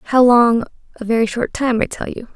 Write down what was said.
How long? A very short time, I tell you.